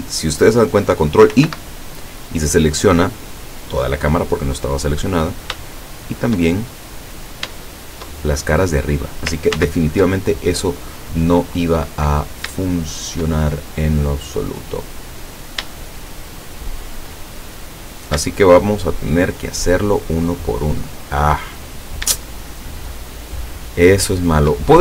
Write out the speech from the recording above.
Si ustedes se dan cuenta, control I y se selecciona toda la cámara porque no estaba seleccionada, y también las caras de arriba. Así que definitivamente eso no iba a funcionar en lo absoluto. Así que vamos a tener que hacerlo uno por uno. Eso es malo.